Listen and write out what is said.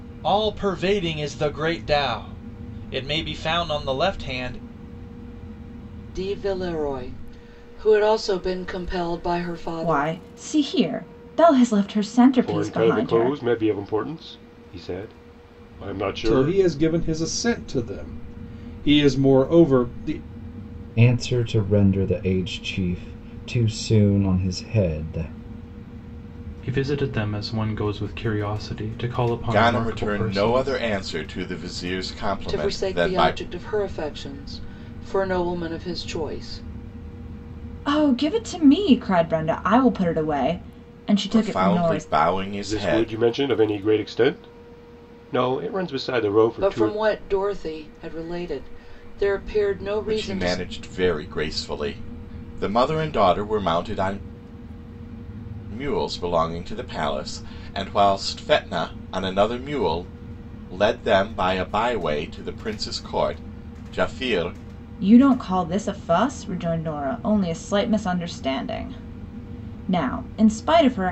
All-pervading is the Great Tao. It may be found on the left hand. De Villeroy, who had also been compelled by her father. Why, see here. Belle has left her centerpiece behind her. Clothes may be of importance, he said. I am not sure. Till he has given his assent to them. He is, moreover, the answer to render the aged chief too soon on his head. He visited them as one goes with curiosity to call upon Ganem returned no other answer to the vizier's compliment to forsake the object of her affections for a nobleman of his choice. Oh, give it to me, cried Brenda. I will put it away. And she took it from Norris. Bowing his head. Is this wood you mentioned of any great extent? No, it runs beside the road for But from what Dorothy had related, there appeared no reason she managed very gracefully. The mother and daughter were mounted on mules belonging to the palace, and whilst Fetnah, on another mule, led them by a byway to the prince's court, Jafir... You don't call this a fuss, rejoined Nora, only a slight misunderstanding. Now, in spite of her